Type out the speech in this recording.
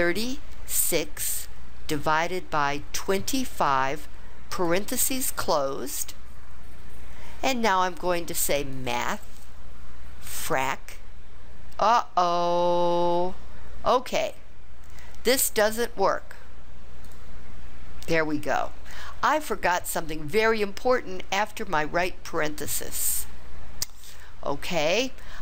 36 divided by 25, parentheses closed. And now I'm going to say math, frac. Uh-oh. Okay. This doesn't work. There we go. I forgot something very important after my right parenthesis. Okay.